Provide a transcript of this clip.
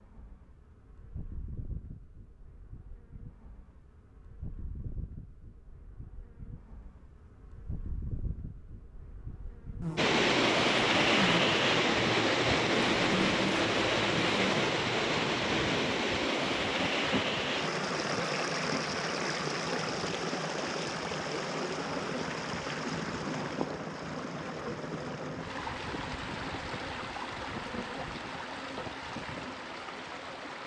(no speech)